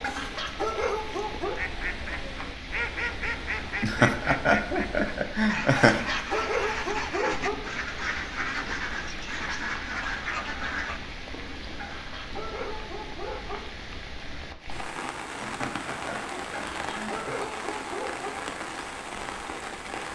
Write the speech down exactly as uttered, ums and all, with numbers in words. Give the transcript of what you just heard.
(no speech)